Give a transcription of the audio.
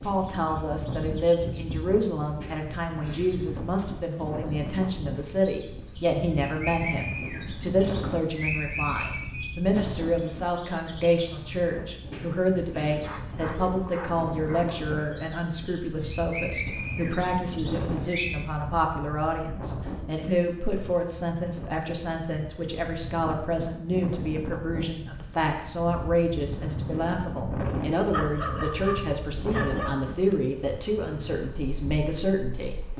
Paul tells us that he lived in Jerusalem at a time when Jesus must have been holding the attention of the city, yet he never met him. To this the clergyman replies, "The minister of the South Congregational Church, who heard the debate, has publicly called your lecturer an unscrupulous sophist, who practices imposition upon a popular audience, and who put forth sentence after sentence which every scholar present knew to be a perversion of the facts so outrageous as to be laughable. In other words, the church has proceeded on the theory that two uncertainties make a certainty.